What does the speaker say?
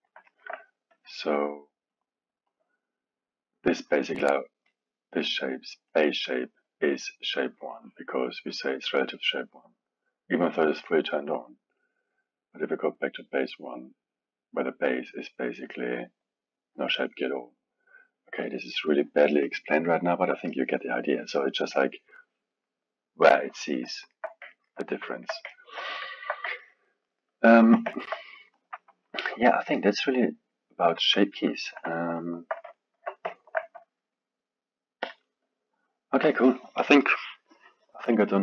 So this base shape is shape 1 because we say it's relative to shape 1, even though it's fully turned on. But if we go back to base 1, where the base is basically no shape key at all. Okay, this is really badly explained right now, but I think you get the idea. So it's just like where it sees the difference. Yeah, I think that's really about shape keys. Okay, cool. I think I done